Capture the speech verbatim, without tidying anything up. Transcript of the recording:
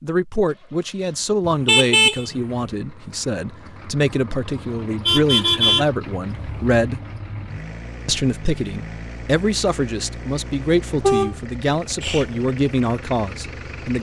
The report, which he had so long delayed because he wanted, he said, to make it a particularly brilliant and elaborate one, read, "Question of picketing. Every suffragist must be grateful to you for the gallant support you are giving our cause.